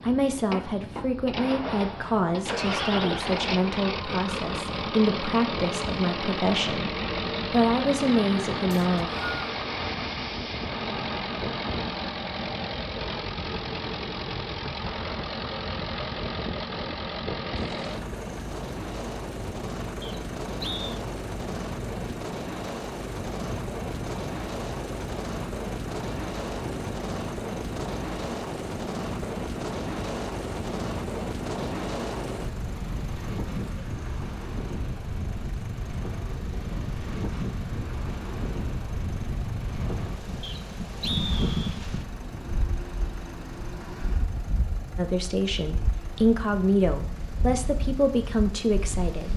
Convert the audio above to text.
I myself had frequently had cause to study such mental process in the practice of my profession, but I was amazed at the knowledge. Other station, incognito, lest the people become too excited.